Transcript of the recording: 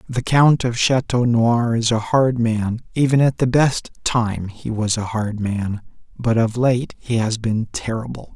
The Count of Chateau Noir is a hard man. Even at the best time he was a hard man, but of late he has been terrible.